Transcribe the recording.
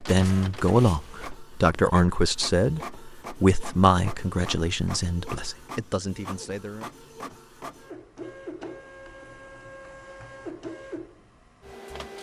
Then go along, Dr. Arnquist said, with my congratulations and blessing. It doesn't even say the room.